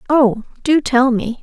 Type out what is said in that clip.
Oh, do tell me.